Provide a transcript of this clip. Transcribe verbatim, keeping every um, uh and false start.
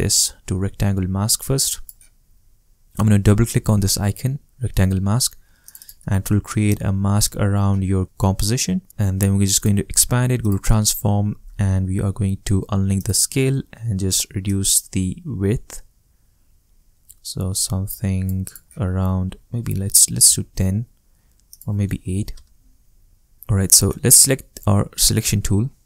this to rectangle mask first. I'm going to double click on this icon, rectangle mask, and it will create a mask around your composition. And then we're just going to expand it, go to transform, and we are going to unlink the scale and just reduce the width. So something around, maybe let's let's do ten or maybe eight. All right, so let's select our selection tool